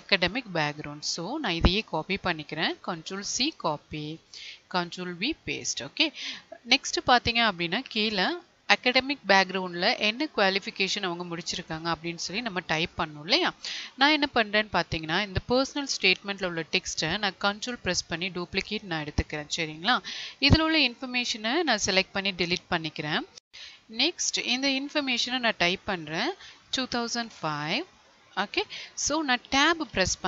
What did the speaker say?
academic background. So நான் இதையே copy பண்ணிக்கிறேன். Ctrl C copy, Ctrl V paste. Okay. Next பாத்தீங்க அப்படின்னா கீழே academic backgroundல என்ன qualification அவங்க முடிச்சிருக்காங்க அப்படினு சொல்லி நம்ம டைப் பண்ணனும் இல்லையா. நான் என்ன பண்றேன்னு பாத்தீங்கன்னா இந்த personal statementல உள்ள டெக்ஸ்ட்டை நான் Ctrl press பண்ணி duplicate நான் எடுத்துக்கிறேன். சரிங்களா. இதுல உள்ள இன்ஃபர்மேஷனை நான் செலக்ட் பண்ணி delete பண்ணிக்கிறேன். Next இந்த இன்ஃபர்மேஷனை நான் டைப் பண்றேன் 2005. Okay. So நான் tab press